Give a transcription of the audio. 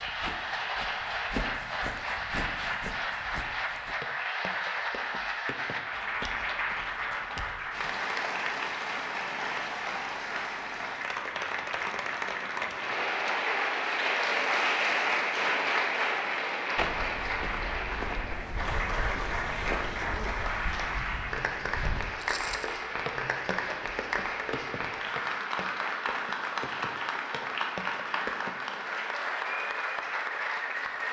(no speech)